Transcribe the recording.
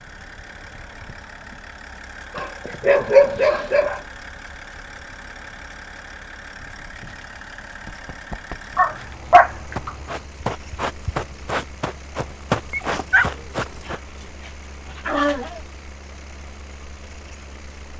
(no speech)